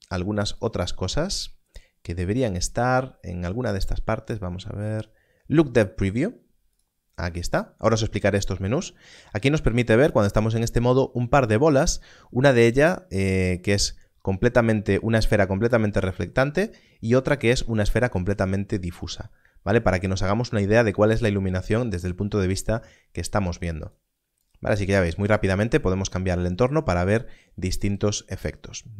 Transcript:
algunas otras cosas que deberían estar en alguna de estas partes. Vamos a ver. Look Dev Preview. Aquí está. Ahora os explicaré estos menús. Aquí nos permite ver, cuando estamos en este modo, un par de bolas. Una de ellas que es una esfera completamente reflectante y otra que es una esfera completamente difusa, ¿vale? Para que nos hagamos una idea de cuál es la iluminación desde el punto de vista que estamos viendo. Vale, así que ya veis, muy rápidamente podemos cambiar el entorno para ver distintos efectos.